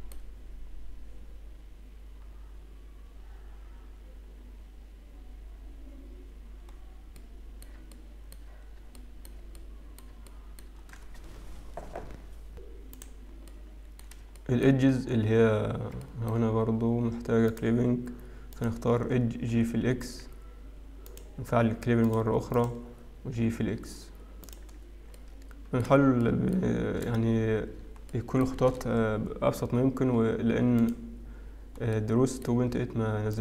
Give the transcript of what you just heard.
الإدجز اللي هي هنا برضو محتاجة كليبنج، فنختار إدج جي في الإكس، نفعل الكليبنج مرة أخرى وجي في الإكس. بنحاول يعني يكون الخطوات أبسط ما يمكن، لأن دروس 2.8 ما نزل